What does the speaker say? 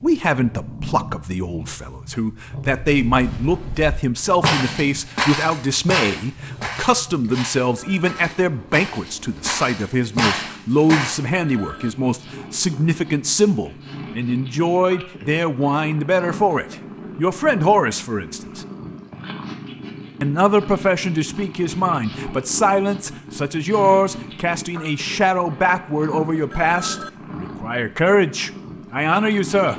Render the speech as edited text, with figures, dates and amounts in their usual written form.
We haven't the pluck of the old fellows, who, that they might look death himself in the face without dismay, accustomed themselves even at their banquets to the sight of his most loathsome handiwork, his most significant symbol, and enjoyed their wine the better for it. Your friend Horace, for instance. Another profession to speak his mind, but silence, such as yours, casting a shadow backward over your past, require courage. I honor you, sir.